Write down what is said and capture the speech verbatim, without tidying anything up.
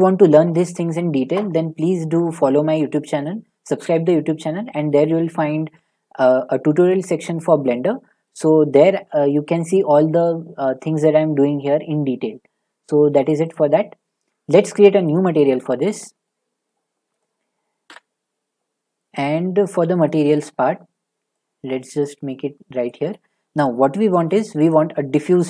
want to learn these things in detail, then please do follow my YouTube channel, subscribe the YouTube channel, and there you will find uh, a tutorial section for Blender. So there uh, you can see all the uh, things that I am doing here in detail. So that is it for that. Let's create a new material for this. And for the materials part, let's just make it right here. Now what we want is, we want a diffuse